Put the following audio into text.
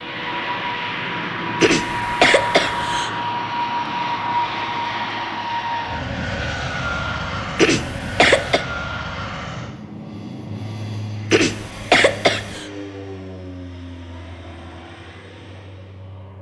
(no speech)